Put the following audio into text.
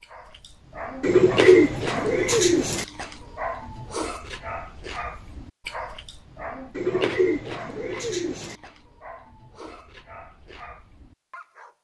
(no speech)